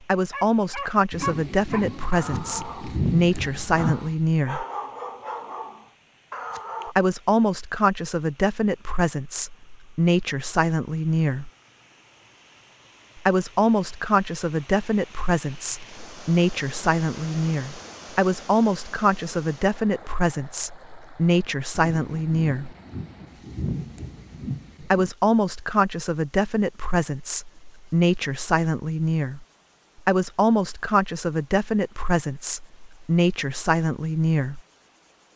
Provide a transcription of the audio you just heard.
I was almost conscious of a definite presence, nature silently near. I was almost conscious of a definite presence, nature silently near. I was almost conscious of a definite presence, nature silently near. I was almost conscious of a definite presence, nature silently near. I was almost conscious of a definite presence, nature silently near. I was almost conscious of a definite presence, nature silently near.